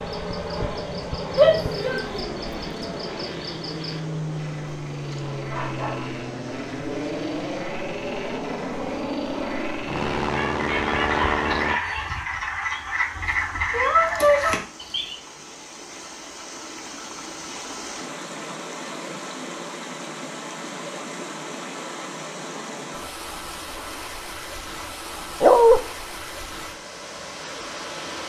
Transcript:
(no speech)